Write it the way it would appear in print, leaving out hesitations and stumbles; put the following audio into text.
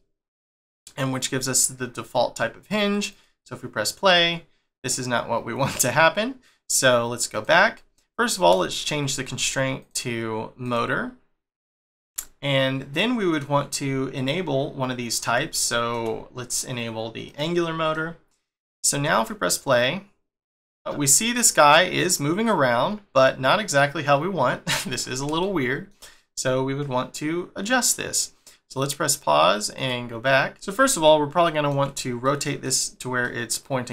and which gives us the default type of hinge. So if we press play, this is not what we want to happen. So let's go back. First of all, let's change the constraint to motor. And then we would want to enable one of these types. So let's enable the angular motor. So now if we press play, we see this guy is moving around, but not exactly how we want. This is a little weird. So we would want to adjust this. So let's press pause and go back. So first of all, we're probably going to want to rotate this to where it's pointing